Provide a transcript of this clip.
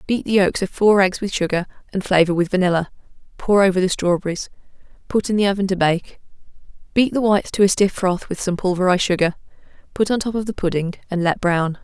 Beat the yolks of 4 eggs with sugar and flavour with vanilla. Pour over the strawberries. Put in the oven to bake. Beat the whites to a stiff froth with some pulverised sugar. Put on top of the pudding and let brown.